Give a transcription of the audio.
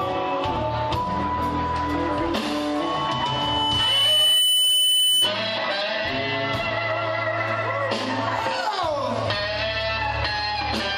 (no speech)